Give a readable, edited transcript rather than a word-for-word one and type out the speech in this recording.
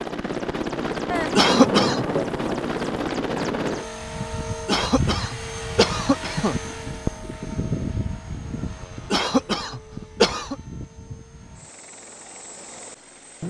(no speech)